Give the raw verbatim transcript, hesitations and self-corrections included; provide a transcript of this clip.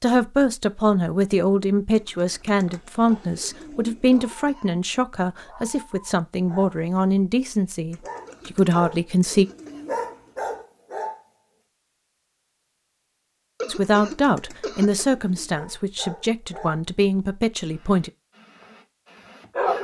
To have burst upon her with the old impetuous, candid fondness would have been to frighten and shock her, as if with something bordering on indecency. She could hardly conceive without doubt in the circumstance which subjected one to being perpetually pointed